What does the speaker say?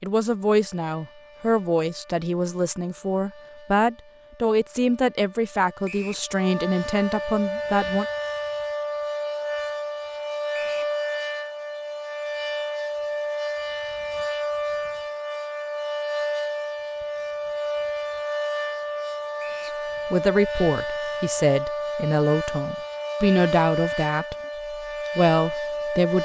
It was a voice now, her voice, that he was listening for, but, though it seemed that every faculty was strained and intent upon that one, with a report, he said, in a low tone. "Be no doubt of that. Well, there would